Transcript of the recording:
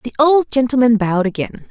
The old gentleman bowed again.